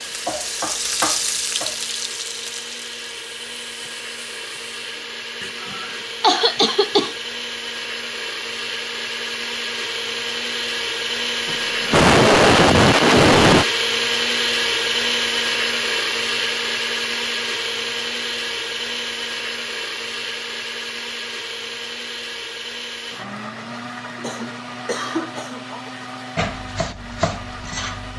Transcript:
(no speech)